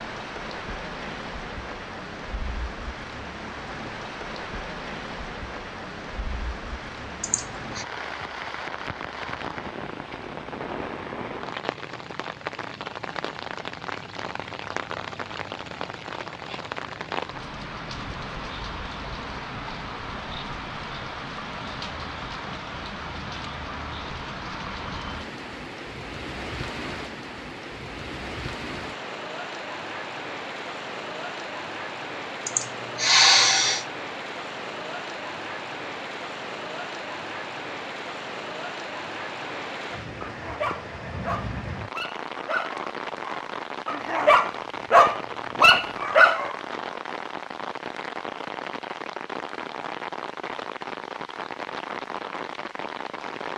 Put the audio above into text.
(no speech)